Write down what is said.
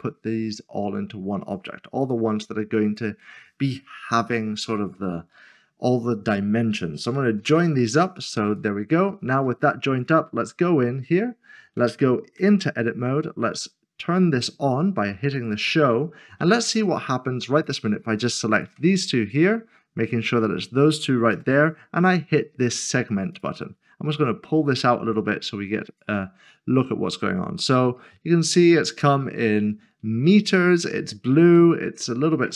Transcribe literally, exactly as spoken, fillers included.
put these all into one object, all the ones that are going to be having sort of the all the dimensions. So I'm going to join these up. So there we go. Now with that joined up, let's go in here. Let's go into edit mode. Let's turn this on by hitting the show. And let's see what happens right this minute if I just select these two here, making sure that it's those two right there, and I hit this segment button. I'm just going to pull this out a little bit so we get a look at what's going on. So you can see it's come in meters, it's blue, it's a little bit